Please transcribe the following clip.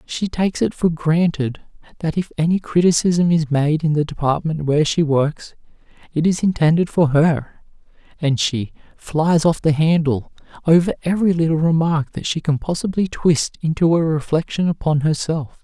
She takes it for granted that if any criticism is made in the department where she works, it is intended for her, and she flies off the handle over every little remark that she can possibly twist into a reflection upon herself.